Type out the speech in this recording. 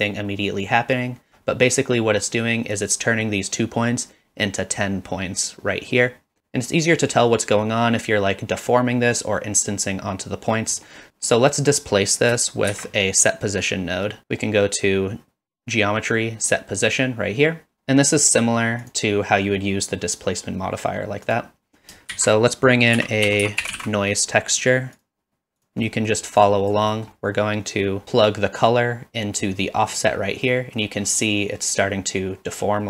thing immediately happening. But basically what it's doing is it's turning these 2 points into 10 points right here. And it's easier to tell what's going on if you're like deforming this or instancing onto the points. So let's displace this with a set position node. We can go to geometry, set position right here. And this is similar to how you would use the displacement modifier like that. So let's bring in a noise texture. You can just follow along. We're going to plug the color into the offset right here, and you can see it's starting to deform